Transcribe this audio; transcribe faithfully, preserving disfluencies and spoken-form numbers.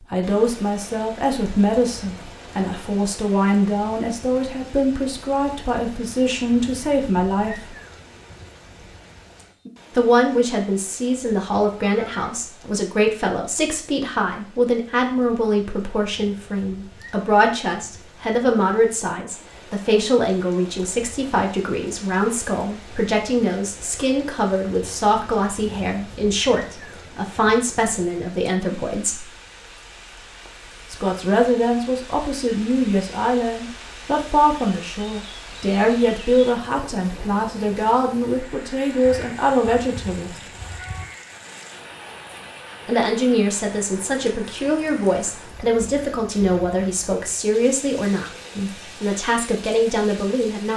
I dosed myself as with medicine, and I forced the wine down as though it had been prescribed by a physician to save my life. The one which had been seized in the hall of Granite House was a great fellow, six feet high, with an admirably proportioned frame, a broad chest, head of a moderate size, the facial angle reaching sixty-five degrees, round skull, projecting nose, skin covered with soft glossy hair, in short, a fine specimen of the anthropoids. Scott's residence was opposite New Year's Island, not far from the shore. There he had built a hut and planted a garden with potatoes and other vegetables. And the engineer said this in such a peculiar voice that it was difficult to know whether he spoke seriously or not, and the task of getting down the balloon had not